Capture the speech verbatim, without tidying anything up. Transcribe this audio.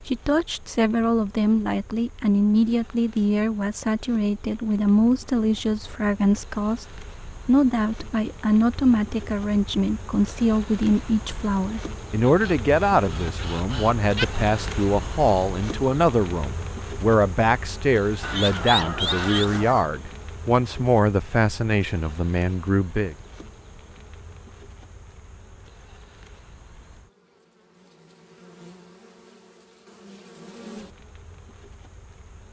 She touched several of them lightly, and immediately the air was saturated with a most delicious fragrance caused, no doubt, by an automatic arrangement concealed within each flower. In order to get out of this room, one had to pass through a hall into another room, where a back stairs led down to the rear yard. Once more, the fascination of the man grew big.